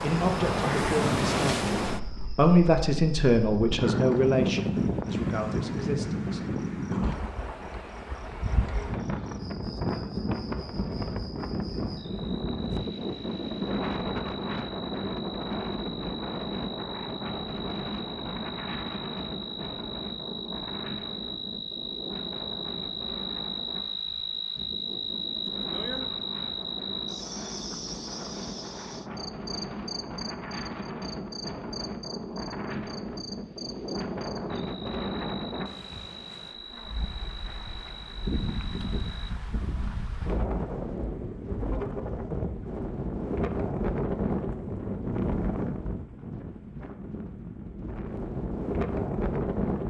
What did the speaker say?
In an object on the field of discovery, only that is internal which has no relation as regards its existence.